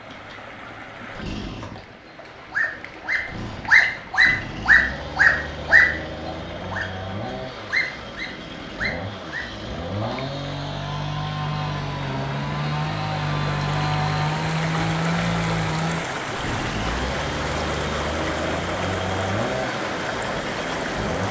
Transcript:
(no speech)